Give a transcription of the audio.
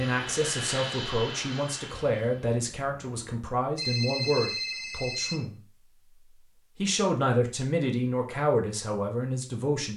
In access of self-reproach, he once declared that his character was comprised in one word, poltroon. He showed neither timidity nor cowardice, however, in his devotion